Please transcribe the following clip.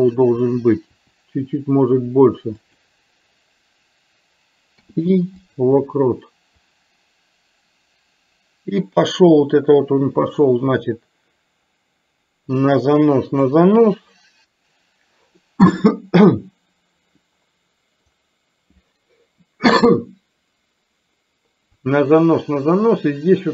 должен быть. Чуть-чуть может больше. И локрот. И пошел вот это вот, он пошел, значит, на занос, на занос. На занос, и здесь вот